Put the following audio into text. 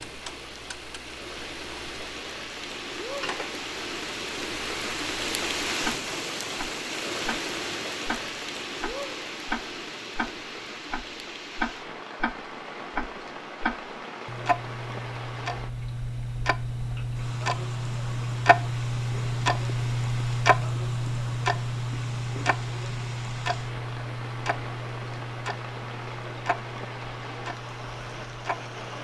(no speech)